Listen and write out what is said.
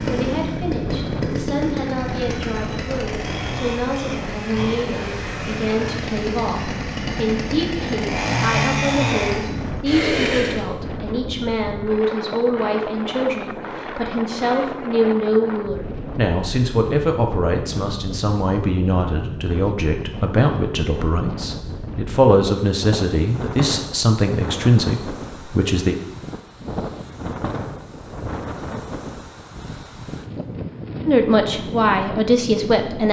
When he had finished, the sun had not yet dropped fully, so Nausicaa and her maidens began to play ball. In a deep cave, high up on the hills, these people dwelt, and each man ruled his own wife and children, but himself knew no ruler. Now, since whatever operates must in some way be united to the object about which it operates, it follows of necessity that this something extrinsic, which is the wondered much why Odysseus wept, and